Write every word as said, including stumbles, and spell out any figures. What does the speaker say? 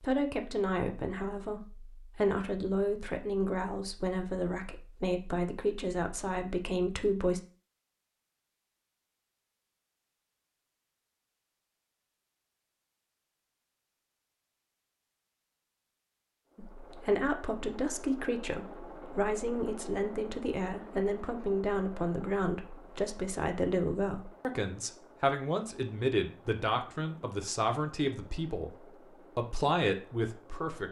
Toto kept an eye open, however, and uttered low, threatening growls whenever the racket made by the creatures outside became too boisterous. And out popped a dusky creature, rising its length into the air and then plumping down upon the ground just beside the little girl. Americans, having once admitted the doctrine of the sovereignty of the people, apply it with perfect